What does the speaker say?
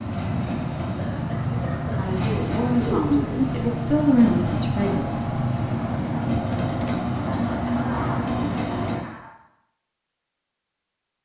I do. Orange Mountain. It will fill the room with its fragrance.